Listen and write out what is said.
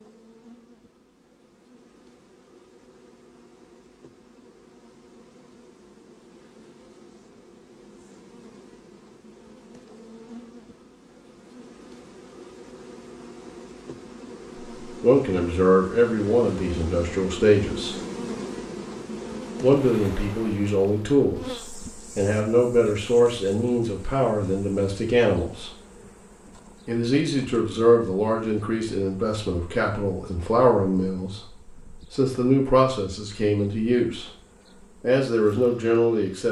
One can observe every one of these industrial stages. 1 billion people use only tools and have no better source and means of power than domestic animals. It is easy to observe the large increase in investment of capital in flouring mills since the new processes came into use, as there is no generally accepted